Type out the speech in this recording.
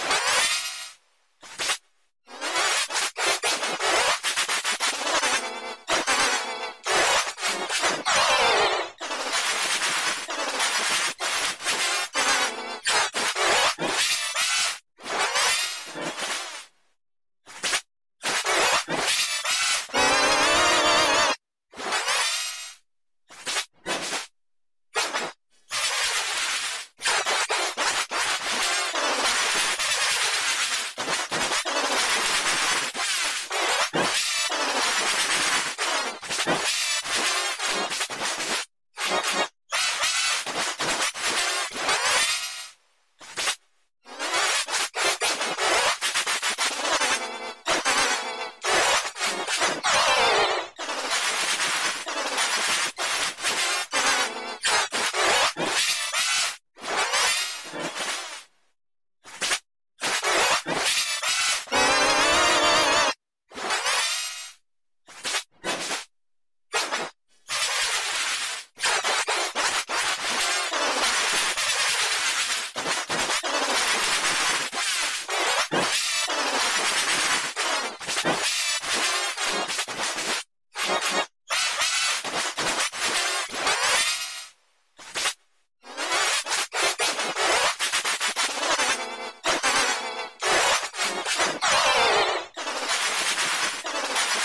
(no speech)